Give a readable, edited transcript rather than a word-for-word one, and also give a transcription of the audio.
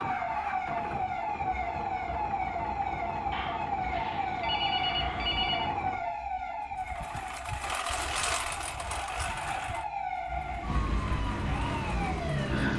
(no speech)